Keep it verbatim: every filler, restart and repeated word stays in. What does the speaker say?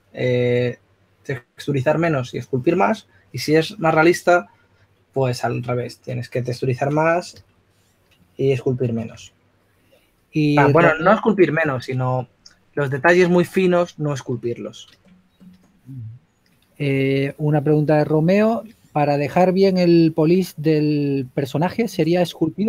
eh, texturizar menos y esculpir más. Y si es más realista, pues al revés, tienes que texturizar más y esculpir menos. Y ah, bueno, no esculpir menos, sino los detalles muy finos, no esculpirlos. Eh, una pregunta de Romeo. Para dejar bien el polish del personaje, ¿sería esculpido